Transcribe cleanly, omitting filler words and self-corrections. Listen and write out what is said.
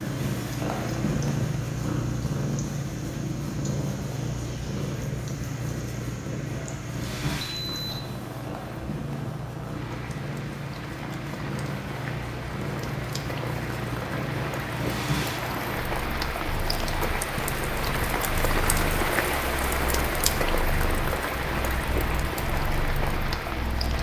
(no speech)